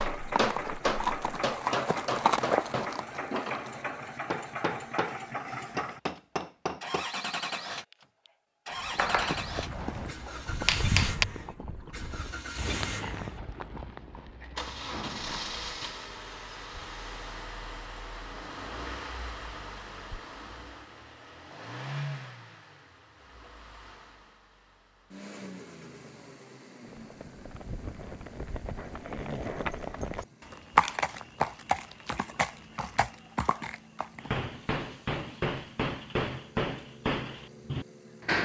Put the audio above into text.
(no speech)